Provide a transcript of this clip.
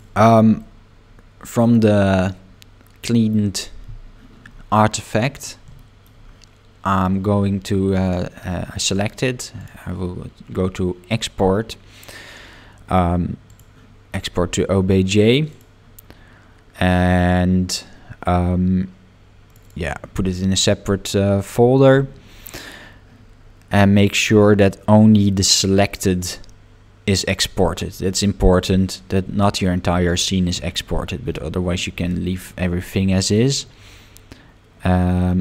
From the cleaned artifact, I'm going to select it. I will go to export, export to OBJ, and yeah, put it in a separate folder, and make sure that only the selected is exported. It's important that not your entire scene is exported, but otherwise you can leave everything as is.